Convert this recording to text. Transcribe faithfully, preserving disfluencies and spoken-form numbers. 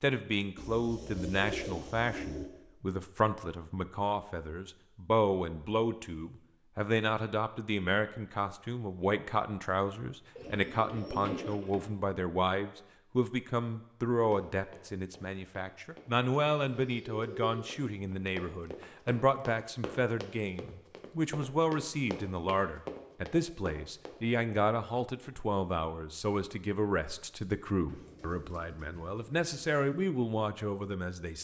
Instead of being clothed in the national fashion, with a frontlet of macaw feathers, bow, and blow tube, have they not adopted the American costume of white cotton trousers and a cotton poncho woven by their wives, who have become thorough adepts in its manufacture? Manuel and Benito had gone shooting in the neighborhood and brought back some feathered game, which was well received in the larder. At this place the jangada halted for twelve hours, so as to give a rest to the crew. "Replied Manuel, if necessary we will watch over them as they